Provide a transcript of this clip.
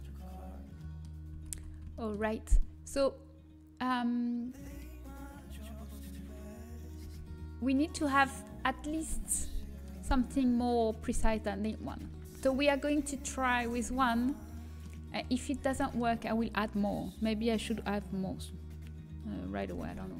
All right. So we need to have at least something more precise than this one. So we are going to try with one. If it doesn't work, I will add more. Maybe I should add more right away. I don't know.